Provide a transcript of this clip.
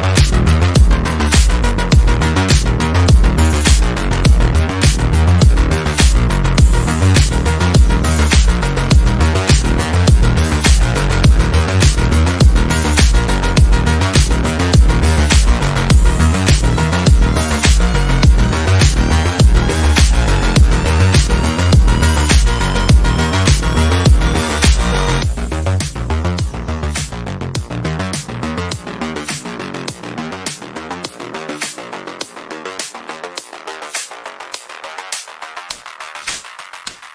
(no speech)